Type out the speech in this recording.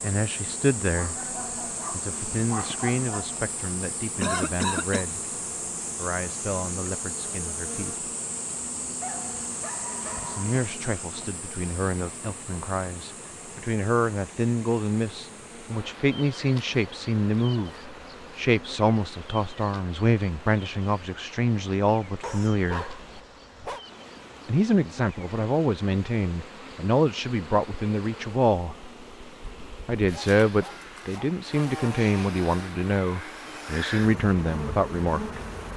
And as she stood there, as if within the screen of a spectrum that deepened to the band of red, her eyes fell on the leopard skin of her feet. The merest trifle stood between her and those elfin cries, between her and that thin golden mist in which faintly seen shapes seemed to move. Shapes almost of tossed arms, waving, brandishing objects strangely all but familiar. And he's an example of what I've always maintained, that knowledge should be brought within the reach of all. I did so, but they didn't seem to contain what he wanted to know, and I soon returned them without remark.